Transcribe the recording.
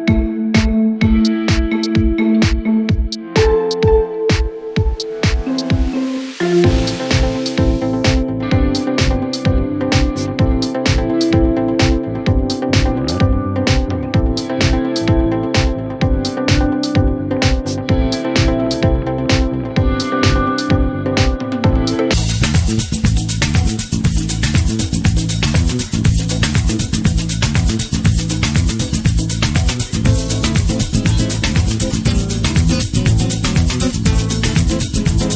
(no speech)